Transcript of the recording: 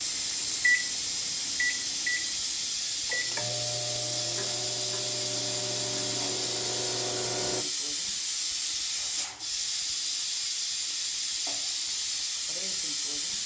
Preto em folha.